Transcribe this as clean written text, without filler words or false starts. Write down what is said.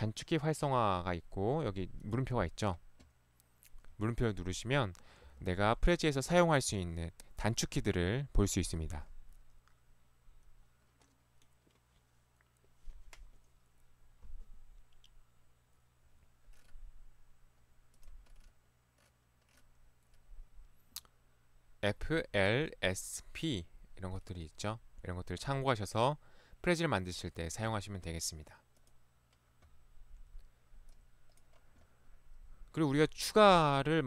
단축키 활성화가 있고 여기 물음표가 있죠. 물음표를 누르시면 내가 프레지에서 사용할 수 있는 단축키들을 볼 수 있습니다. F, L, S, P 이런 것들이 있죠. 이런 것들을 참고하셔서 프레지를 만드실 때 사용하시면 되겠습니다. 그리고 우리가 추가를